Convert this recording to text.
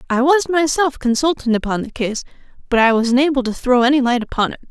I was myself consulted upon the case, but I was unable to throw any light upon it.